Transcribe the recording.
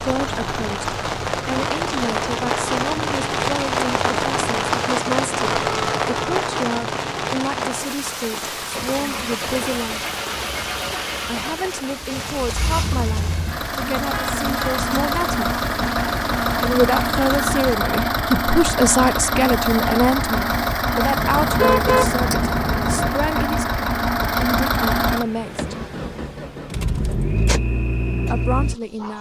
George approached and intimated that Solomon was probably the essence of his master. The courtyard, unlike the city streets, swarmed with busy life. I haven't lived in courts half my life to get at a simple small matter. And without further ceremony, he pushed aside skeleton and entered, without outward excitement, sprang in his path, indignant and amazed. Abruptly enough,